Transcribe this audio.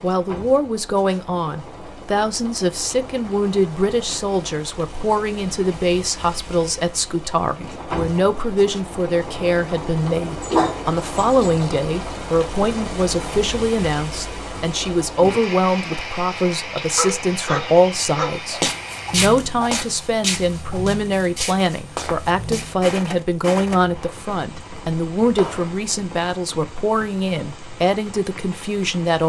While the war was going on, thousands of sick and wounded British soldiers were pouring into the base hospitals at Scutari, where no provision for their care had been made. On the following day, her appointment was officially announced, and she was overwhelmed with proffers of assistance from all sides. No time to spend in preliminary planning, for active fighting had been going on at the front, and the wounded from recent battles were pouring in, adding to the confusion that